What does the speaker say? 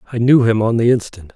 I knew him on the instant.